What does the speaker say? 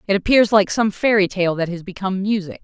It appears like some fairy tale that has become music.